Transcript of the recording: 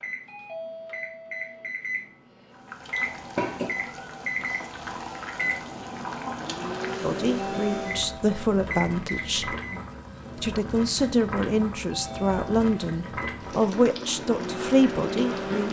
Body reaped the full advantage to the considerable interest throughout London, of which Dr. Fleabody reaped